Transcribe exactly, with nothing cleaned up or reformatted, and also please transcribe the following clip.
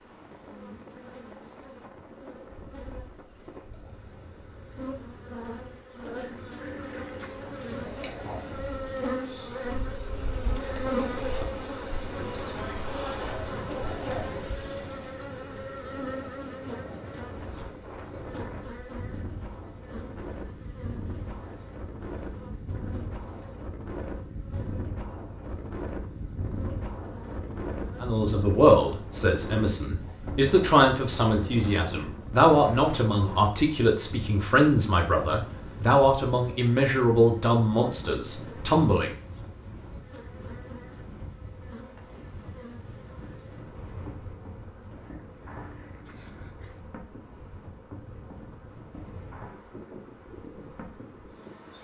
Of the world, says Emerson, is the triumph of some enthusiasm. Thou art not among articulate speaking friends, my brother, thou art among immeasurable dumb monsters, tumbling.